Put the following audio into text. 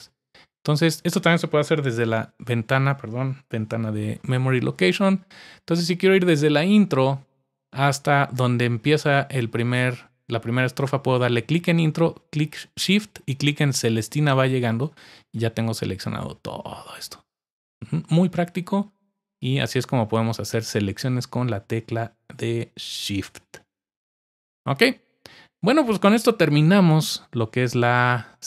Entonces, esto también se puede hacer desde la ventana de Memory Location. Entonces, si quiero ir desde la intro hasta donde empieza la primera estrofa, puedo darle clic en intro, clic shift y clic en Celestina va llegando. Y ya tengo seleccionado todo esto. Muy práctico. Y así es como podemos hacer selecciones con la tecla de shift. Ok. Bueno, pues con esto terminamos lo que es la